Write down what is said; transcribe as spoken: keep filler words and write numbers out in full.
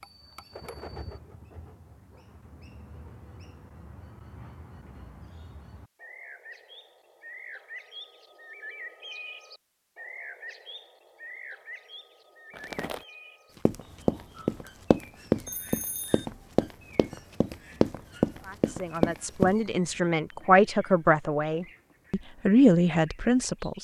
On that splendid instrument quite took her breath away. Really had principles.